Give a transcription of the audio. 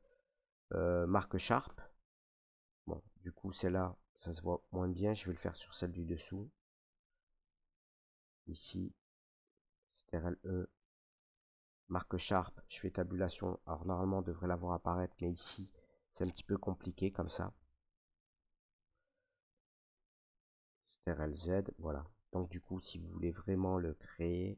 marque Sharp. Bon, du coup, celle-là, ça se voit moins bien. Je vais le faire sur celle du dessous. Ici, CTRL-E, marque Sharp. Je fais tabulation. Alors, normalement, on devrait la voir apparaître, mais ici, c'est un petit peu compliqué comme ça. CTRL-Z, voilà. Donc, du coup, si vous voulez vraiment le créer,